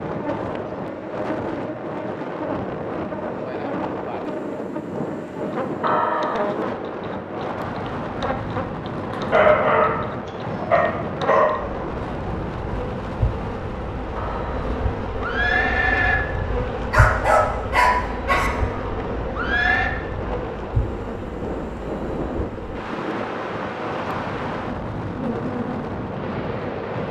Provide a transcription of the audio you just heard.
(no speech)